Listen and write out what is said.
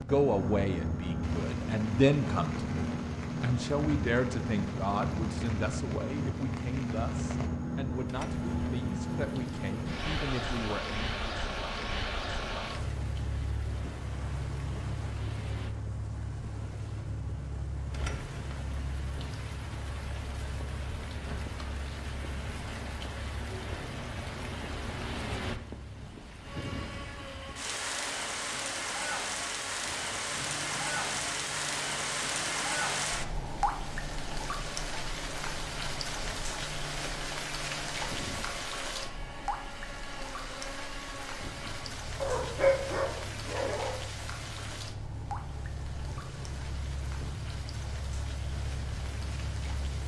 go away and be good, and then come to me. And shall we dare to think God would send us away if we came thus, and would not be pleased that we came, even if we were angels?